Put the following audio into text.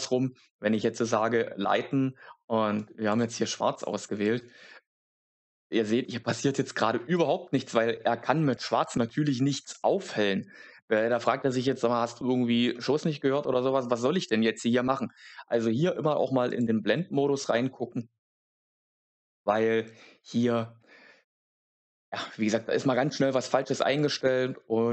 andersrum, wenn ich jetzt so sage, leiten und wir haben jetzt hier schwarz ausgewählt. Ihr seht, hier passiert jetzt gerade überhaupt nichts, weil er kann mit schwarz natürlich nichts aufhellen. Da fragt er sich jetzt, sag mal, hast du irgendwie Schuss nicht gehört oder sowas? Was soll ich denn jetzt hier machen? Also hier immer auch mal in den Blendmodus reingucken, weil hier, ja, wie gesagt, da ist mal ganz schnell was Falsches eingestellt und